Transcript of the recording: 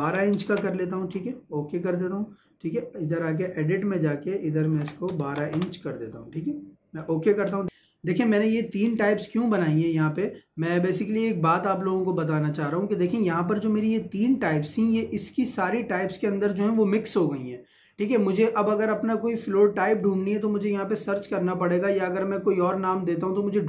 12 inch का कर लेता हूँ, ठीक है, ओके कर देता हूँ, ठीक है। इधर आके एडिट में जाके इधर मैं इसको 12 इंच कर देता हूँ, ठीक है, मैं ओके करता हूँ। देखिए मैंने ये 3 टाइप्स क्यों बनाई है यहाँ पे, मैं बेसिकली एक बात आप लोगों को बताना चाह रहा हूँ कि देखिए यहाँ पर जो मेरी ये 3 टाइप्स थी, ये इसकी सारी टाइप्स के अंदर जो है वो मिक्स हो गई हैं, ठीक है। मुझे अब अगर अपना कोई फ्लोर टाइप ढूंढनी है तो मुझे यहाँ पे सर्च करना पड़ेगा, या अगर मैं कोई और नाम देता हूँ तो मुझे